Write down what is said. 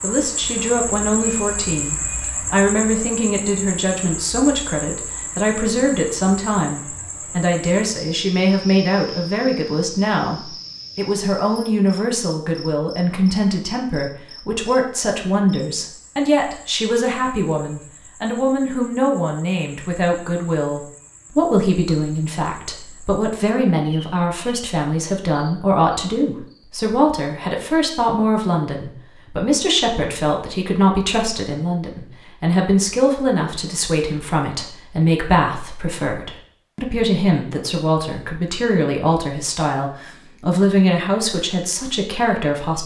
The list she drew up when only 14. I remember thinking it did her judgment so much credit that I preserved it some time, and I dare say she may have made out a very good list now. It was her own universal goodwill and contented temper which worked such wonders, and yet she was a happy woman, and a woman whom no one named without goodwill. What will he be doing, in fact, but what very many of our first families have done or ought to do? Sir Walter had at first thought more of London, but Mr. Shepherd felt that he could not be trusted in London, and had been skilful enough to dissuade him from it, and make Bath preferred. It appeared to him that Sir Walter could materially alter his style of living in a house which had such a character of hospitality